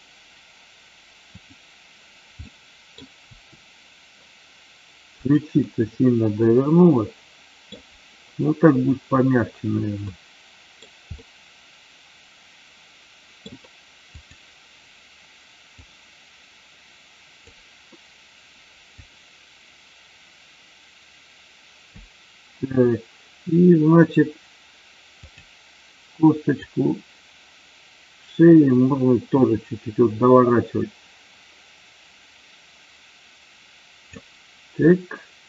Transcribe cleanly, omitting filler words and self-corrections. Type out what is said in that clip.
Ключица сильно довернулась. Ну так будет помягче, наверное. Так. И значит косточку шеи можно тоже чуть-чуть вот доворачивать. Так,